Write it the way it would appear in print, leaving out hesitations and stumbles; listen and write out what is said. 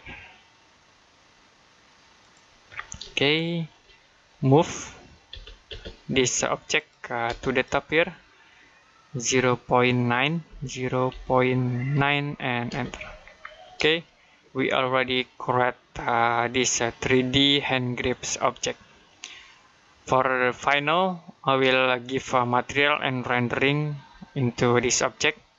Okay, move this object to the top here, 0.9, 0.9, and enter. Okay, we already create this 3D hand grips object. For the final, I will give material and rendering into this object.